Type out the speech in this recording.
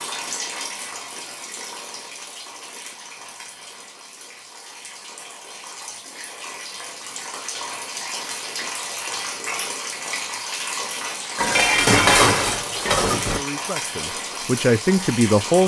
Reflection, which I think to be the whole